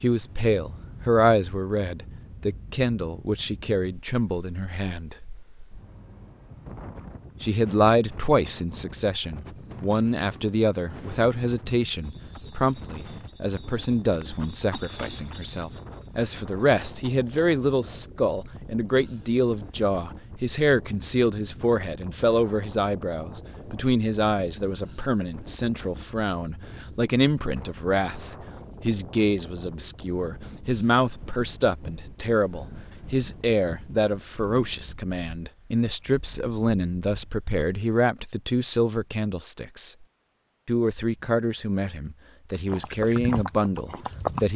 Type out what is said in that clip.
He was pale, her eyes were red, the candle which she carried trembled in her hand. She had lied twice in succession, one after the other, without hesitation, promptly, as a person does when sacrificing herself. As for the rest, he had very little skull and a great deal of jaw. His hair concealed his forehead and fell over his eyebrows. Between his eyes there was a permanent central frown, like an imprint of wrath. His gaze was obscure, his mouth pursed up and terrible, his air that of ferocious command. In the strips of linen thus prepared he wrapped the 2 silver candlesticks. 2 or 3 carters who met him, that he was carrying a bundle, that